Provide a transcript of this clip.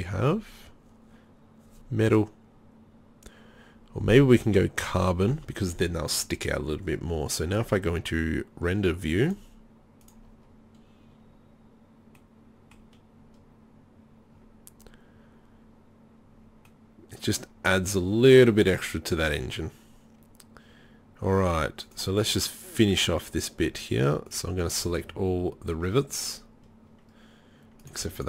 We have metal, or maybe we can go carbon because then they'll stick out a little bit more. So now if I go into render view, it just adds a little bit extra to that engine. Alright, so let's just finish off this bit here. So I'm going to select all the rivets except for